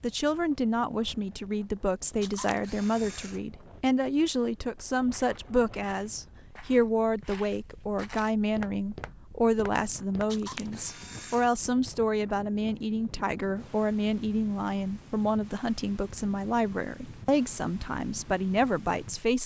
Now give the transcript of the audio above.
The children did not wish me to read the books they desired their mother to read, and I usually took some such book as Hereward the Wake, or Guy Mannering, or The Last of the Mohicans, or else some story about a man-eating tiger or a man-eating lion from one of the hunting books in my library. Plagues sometimes, but he never bites faces.